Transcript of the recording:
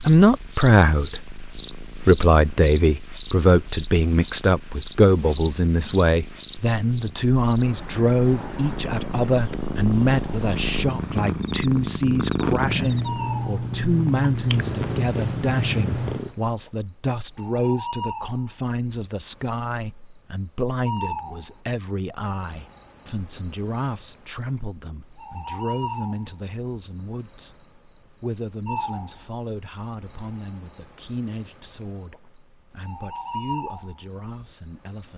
"I'm not proud," replied Davy, provoked at being mixed up with Gobobbles in this way. Then the two armies drove each at other and met with a shock like two seas crashing or two mountains together dashing, whilst the dust rose to the confines of the sky and blinded was every eye. Elephants and giraffes trampled them and drove them into the hills and woods, whither the Muslims followed hard upon them with the keen-edged sword, and but few of the giraffes and elephants